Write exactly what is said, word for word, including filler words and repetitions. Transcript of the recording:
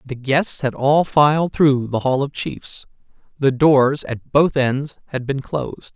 The guests had all filed through the Hall of Chiefs. The doors at both ends had been closed.